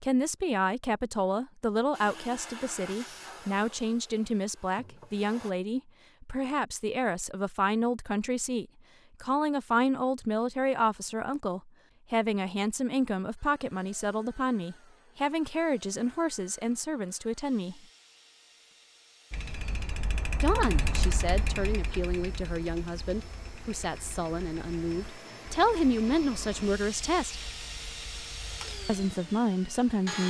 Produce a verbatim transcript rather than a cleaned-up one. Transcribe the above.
Can this be I, Capitola, the little outcast of the city, now changed into Miss Black, the young lady, perhaps the heiress of a fine old country seat, calling a fine old military officer uncle, having a handsome income of pocket money settled upon me, having carriages and horses and servants to attend me? Don, she said, turning appealingly to her young husband, who sat sullen and unmoved. Tell him you meant no such murderous test. Presence of mind sometimes means